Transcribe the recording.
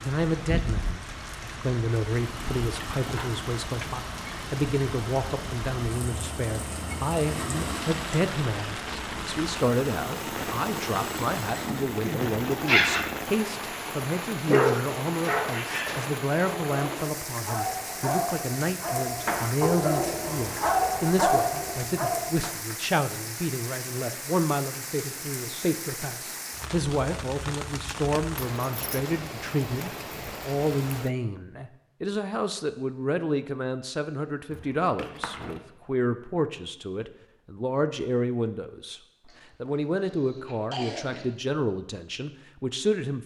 I am a dead man, exclaimed the notary, putting his pipe into his waistcoat pocket and beginning to walk up and down the room in despair. I am a dead man. As we started out, I dropped my hat through the window along with the instant. Cased from head to heel in an armor of ice, as the glare of the lamp fell upon him, he looked like a knight-errant nailed in steel. In this way, I did it, whistling and shouting and beating right and left, 1 mile of the fatal through a safer pass. His wife alternately stormed, remonstrated, entreated, all in vain. It is a house that would readily command $750, with queer porches to it and large airy windows. That when he went into a car, he attracted general attention, which suited him